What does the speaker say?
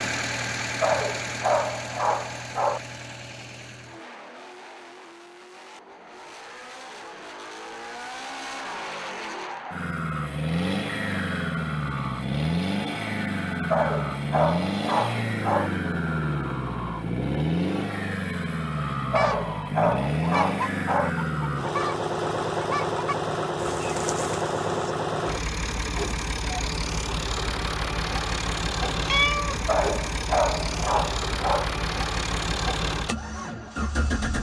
(no speech)